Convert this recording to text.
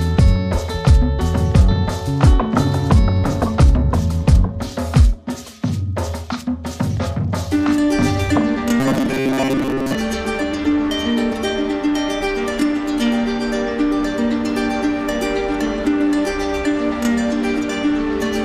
(no speech)